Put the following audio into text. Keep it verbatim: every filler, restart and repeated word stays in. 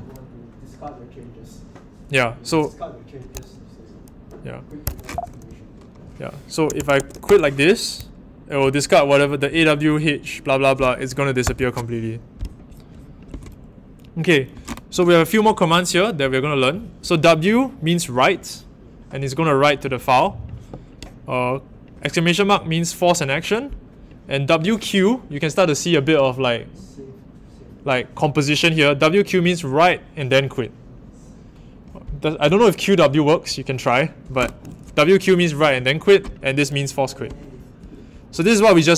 you want to discard your changes. Yeah, so discard your changes. Yeah. Yeah. So if I quit like this, it will discard whatever the A W H blah blah blah, it's gonna disappear completely. Okay, so we have a few more commands here that we're gonna learn. So W means write, and it's gonna write to the file. Uh, exclamation mark means force an action, and W Q, you can start to see a bit of like like composition here. W Q means write and then quit. I don't know if Q W works, you can try, but W Q means write and then quit, and this means force quit. So this is what we just